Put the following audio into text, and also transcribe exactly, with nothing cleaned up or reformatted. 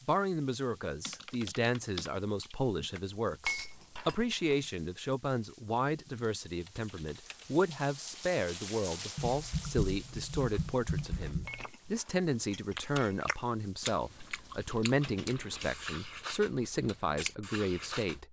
Barring the mazurkas, these dances are the most Polish of his works. Appreciation of Chopin's wide diversity of temperament would have spared the world the false, silly, distorted portraits of him. This tendency to return upon himself, a tormenting introspection, certainly signifies a grave state.